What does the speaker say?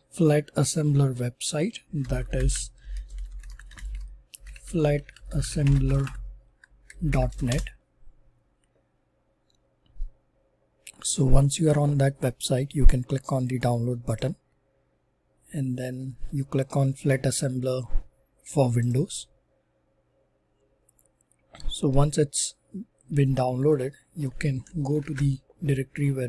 FlatAssembler website, that is flatassembler.net. So once you are on that website, you can click on the download button and then you click on FlatAssembler for Windows. So once it's been downloaded, you can go to the directory where